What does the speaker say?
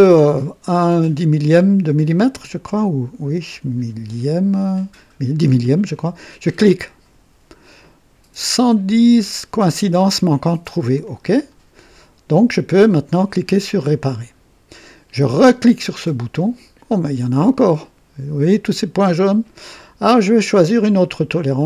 10 millième de millimètre, je crois, ou oui, 10 millièmes, je crois. Je clique. 110 coïncidences manquantes trouvées, OK. Donc, je peux maintenant cliquer sur réparer. Je reclique sur ce bouton. Oh, mais il y en a encore. Vous voyez tous ces points jaunes. Alors, je vais choisir une autre tolérance.